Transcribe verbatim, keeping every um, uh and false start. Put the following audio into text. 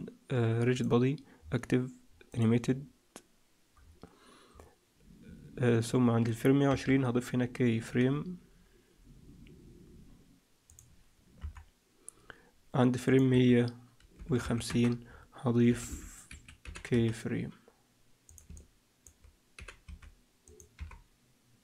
uh, rigid body active animated. uh, ثم عند الفريم مية وعشرين هضيف هنا كي فريم. عند فريم مية وخمسين هضيف كي فريم.